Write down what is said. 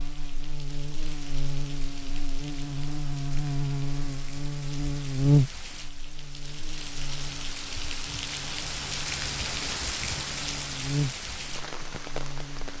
(no speech)